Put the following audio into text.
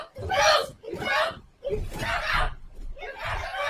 (no speech)